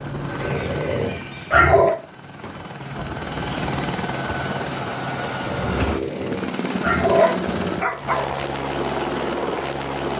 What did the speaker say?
(no speech)